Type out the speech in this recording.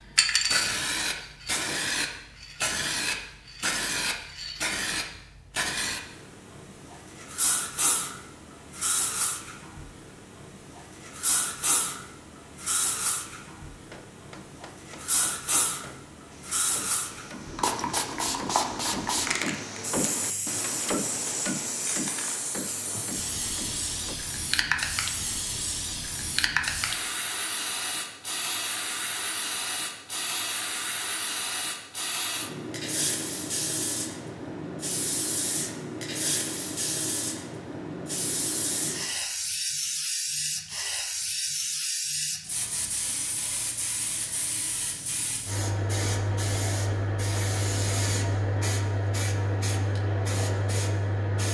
(no speech)